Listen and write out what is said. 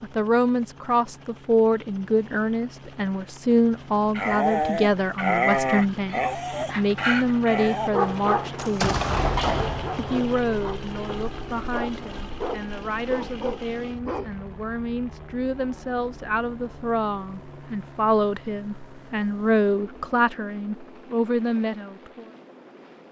But the Romans crossed the ford in good earnest, and were soon all gathered together on the western bank, making them ready for the march to war. He rode, nor looked behind him, and the riders of the Darians and the Wormings drew themselves out of the throng, and followed him, and rode, clattering, over the meadow